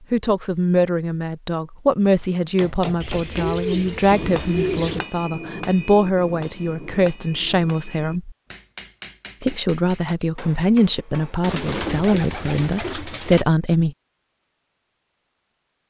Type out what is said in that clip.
Who talks of murdering a mad dog? What mercy had you upon my poor darling when you dragged her from your slaughtered father and bore her away to your accursed and shameless harem? "Think she would rather have your companionship than a part of your salary, Clorinda," said Aunt Emmy.